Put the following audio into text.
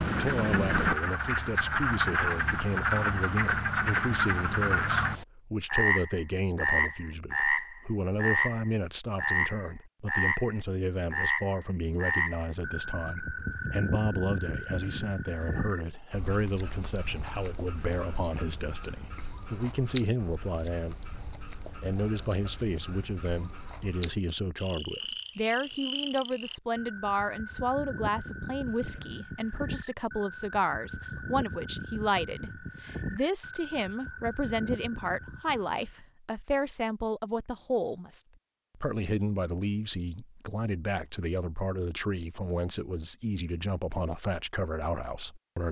Tore rapidly, and the footsteps previously heard became audible again, increasing in clearness, which told that they gained upon the fugitive, who in another 5 minutes stopped and turned. But the importance of the event was far from being recognized at this time, and Bob Loveday, as he sat there and heard it, had very little conception how it would bear upon his destiny. "We can see him," replied Anne, "and notice by his face which of them it is he is so charmed with." There he leaned over the splendid bar and swallowed a glass of plain whiskey and purchased a couple of cigars, one of which he lighted. This, to him, represented in part high life, a fair sample of what the whole must be. Partly hidden by the leaves, he glided back to the other part of the tree from whence it was easy to jump upon a thatch-covered outhouse.